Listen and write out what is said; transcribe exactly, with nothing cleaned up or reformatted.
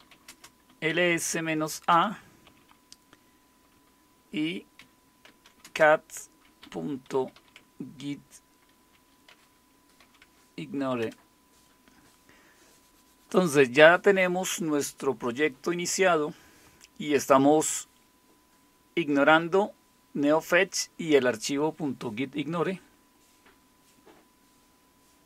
ls menos a y cat.get ignore. Entonces ya tenemos nuestro proyecto iniciado y estamos ignorando neofetch y el archivo .gitignore.